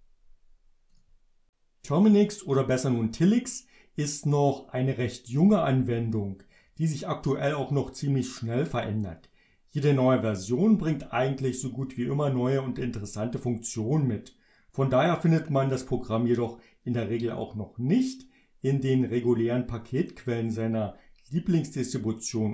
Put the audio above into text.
Terminix oder besser nun Tilix ist noch eine recht junge Anwendung, die sich aktuell auch noch ziemlich schnell verändert. Jede neue Version bringt eigentlich so gut wie immer neue und interessante Funktionen mit. Von daher findet man das Programm jedoch in der Regel auch noch nicht in den regulären Paketquellen seiner Lieblingsdistribution